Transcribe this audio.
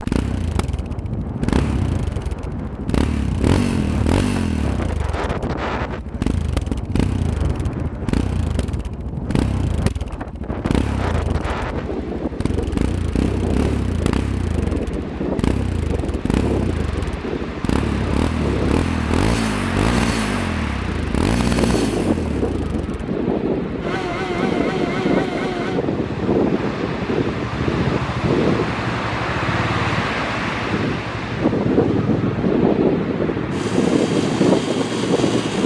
(no speech)